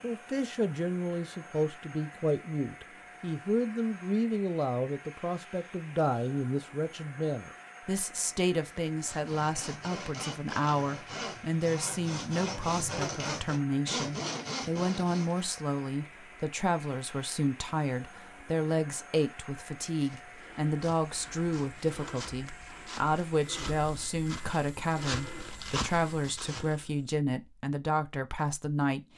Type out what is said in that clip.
For fish are generally supposed to be quite mute. He heard them grieving aloud at the prospect of dying in this wretched manner. This state of things had lasted upwards of an hour, and there seemed no prospect of a termination. They went on more slowly. The travelers were soon tired. Their legs ached with fatigue, and the dogs drew with difficulty, out of which Bell soon cut a cavern. The travelers took refuge in it, and the doctor passed the night